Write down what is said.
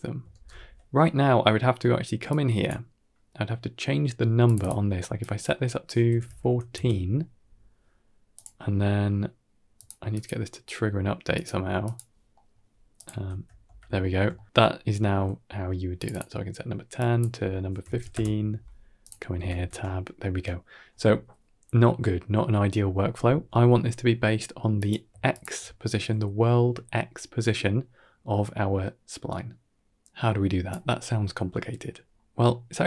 them. Right now, I would have to actually come in here. I'd have to change the number on this. Like if I set this up to 14, and then I need to get this to trigger an update somehow. There we go. That is now how you would do that. So I can set number 10 to number 15, come in here, tab, there we go. So not good, not an ideal workflow. I want this to be based on the X position, the world X position of our spline. How do we do that? That sounds complicated. Well, it's